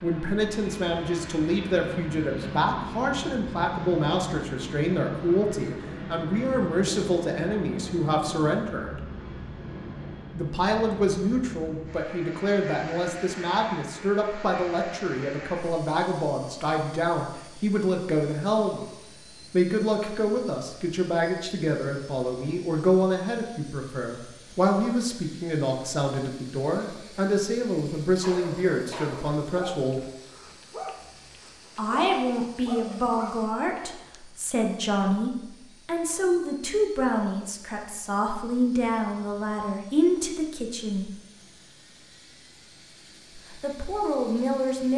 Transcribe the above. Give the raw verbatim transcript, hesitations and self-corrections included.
When penitence manages to lead their fugitives back, harsh and implacable masters restrain their cruelty, and we are merciful to enemies who have surrendered. The pilot was neutral, but he declared that unless this madness, stirred up by the lechery of a couple of vagabonds, died down, he would let go the helm. May good luck go with us. Get your baggage together and follow me, or go on ahead if you prefer. While he was speaking, a knock sounded at the door, and a sailor with a bristling beard stood upon the threshold. "I won't be a boggart," said Johnny, and so the two brownies crept softly down the ladder into the kitchen. The poor old miller's